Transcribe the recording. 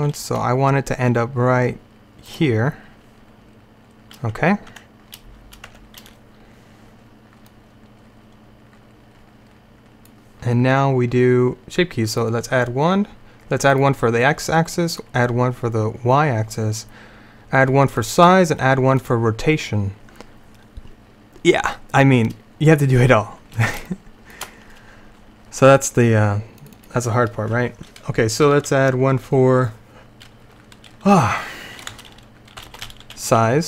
So I want it to end up right here. Okay. And now we do shape keys. So let's add one. Let's add one for the x-axis, add one for the y-axis, add one for size, and add one for rotation. Yeah, I mean, you have to do it all. So that's the hard part, right? Okay, so let's add one for size.